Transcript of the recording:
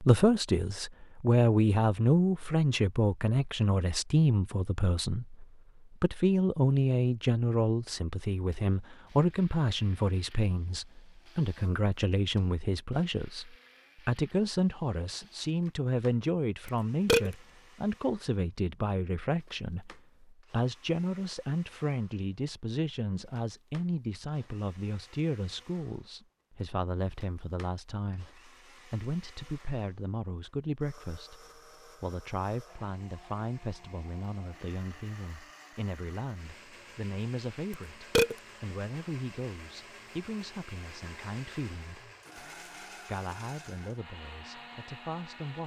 The first is where we have no friendship or connection or esteem for the person, but feel only a general sympathy with him or a compassion for his pains, and a congratulation with his pleasures. Atticus and Horace seem to have enjoyed from nature, and cultivated by reflection, as generous and friendly dispositions as any disciple of the austerer schools. His father left him for the last time, and went to prepare the morrow's goodly breakfast, while the tribe planned a fine festival in honour of the young hero. In every land, the name is a favourite, and wherever he goes, he brings happiness and kind feeling. Galahad and other boys had to fast and watch